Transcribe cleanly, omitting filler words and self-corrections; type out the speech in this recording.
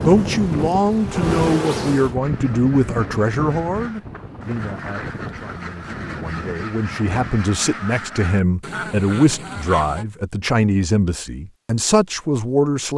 Don't you long to know what we are going to do with our treasure hoard? Lena asked the Chinese one day when she happened to sit next to him at a whist drive at the Chinese embassy, and such was Warder Slade's